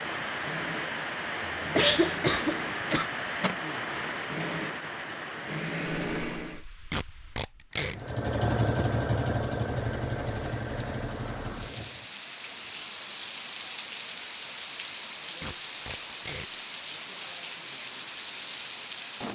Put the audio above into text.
(no speech)